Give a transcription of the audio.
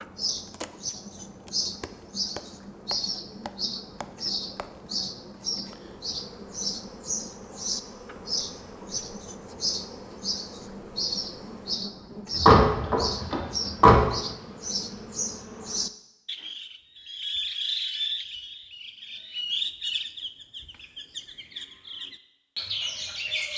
(no speech)